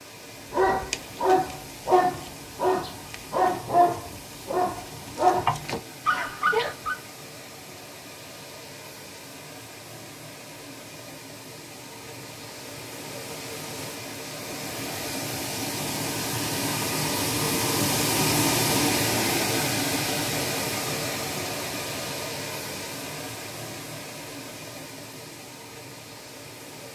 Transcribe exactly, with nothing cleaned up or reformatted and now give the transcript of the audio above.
(no speech)